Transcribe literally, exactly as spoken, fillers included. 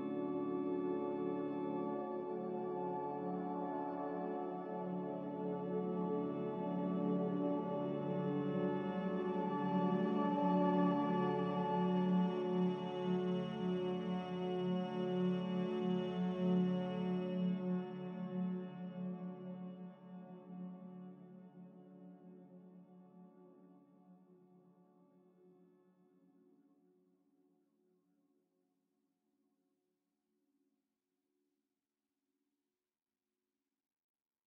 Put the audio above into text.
(no speech)